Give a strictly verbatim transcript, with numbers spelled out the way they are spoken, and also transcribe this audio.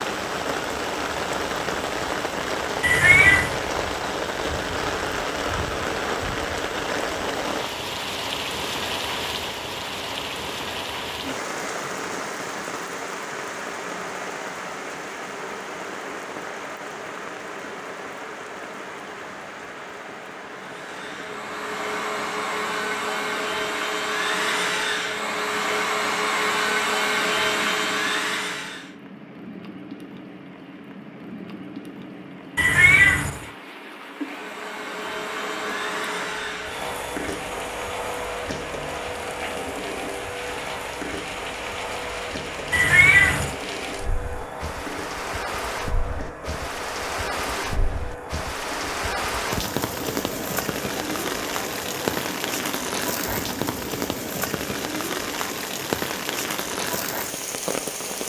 (no speech)